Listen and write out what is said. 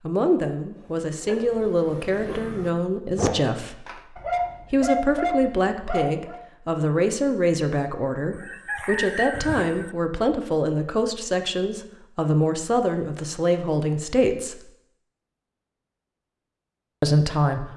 Among them was a singular little character known as Jeff. He was a perfectly black pig of the Racer Razorback order, which at that time were plentiful in the coast sections of the more southern of the slaveholding states. Present time,